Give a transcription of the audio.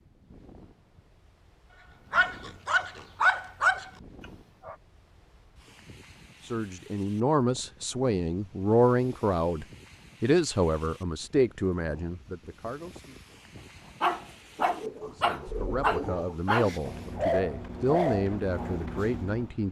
Surged an enormous, swaying, roaring crowd. It is, however, a mistake to imagine that the cargo is a replica of the mailboat of today, still named after the great 19th